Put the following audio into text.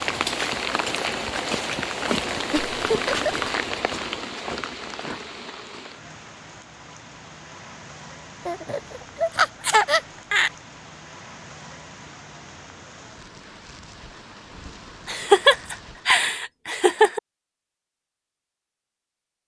(no speech)